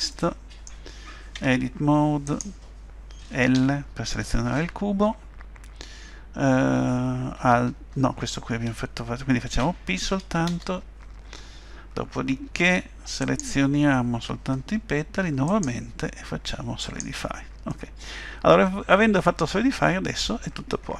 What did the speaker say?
edit mode L per selezionare il cubo, no, questo qui abbiamo fatto, quindi facciamo P soltanto, dopodiché selezioniamo soltanto i petali nuovamente e facciamo solidify. Ok, allora avendo fatto solidify adesso è tutto a posto.